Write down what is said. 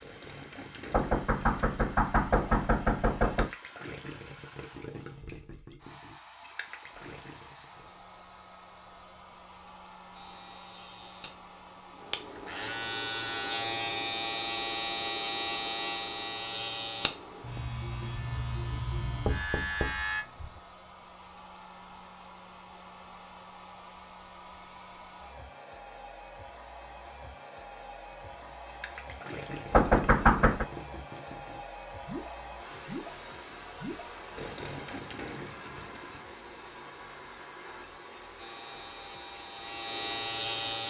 (no speech)